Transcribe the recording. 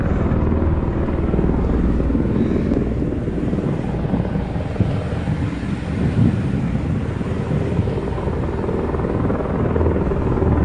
(no speech)